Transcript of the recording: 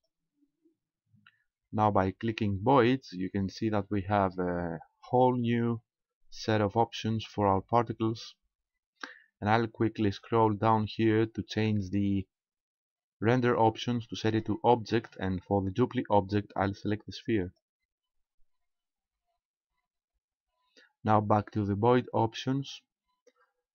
Now by clicking voids, you can see that we have a whole new set of options for our particles, and I'll quickly scroll down here to change the render options to set it to object, and for the duplicate object I'll select the sphere. Now back to the void options.